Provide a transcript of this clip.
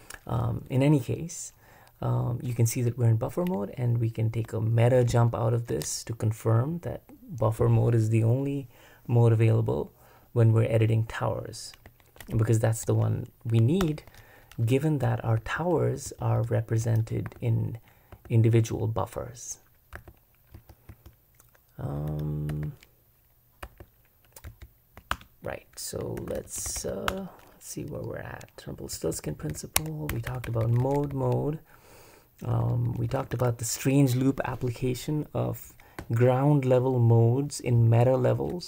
In any case, you can see that we're in buffer mode, and we can take a meta jump out of this to confirm that buffer mode is the only mode available when we're editing towers, because that's the one we need, given that our towers are represented in individual buffers. Right, so let's see where we're at. Rumpelstiltskin principle, we talked about mode. We talked about the strange loop application of ground level modes in meta levels